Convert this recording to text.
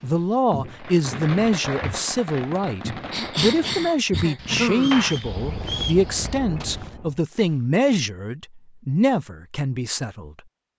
The law is the measure of civil right, but if the measure be changeable, the extent of the thing measured never can be settled.